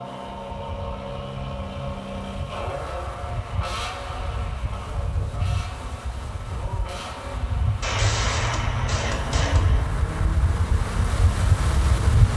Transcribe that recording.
(no speech)